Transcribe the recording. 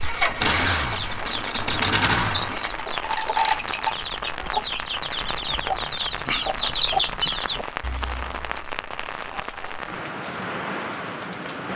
(no speech)